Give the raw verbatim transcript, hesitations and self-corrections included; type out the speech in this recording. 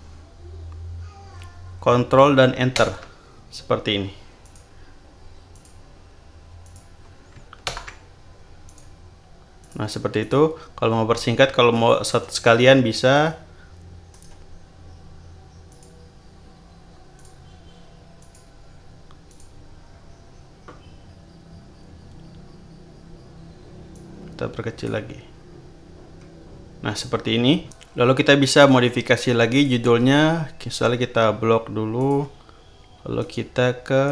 Ctrl dan Enter seperti ini. Nah, seperti itu. Kalau mau persingkat, kalau mau sekalian bisa. Kita perkecil lagi. Nah, seperti ini. Lalu kita bisa modifikasi lagi judulnya. Misalnya kita blok dulu. Lalu kita ke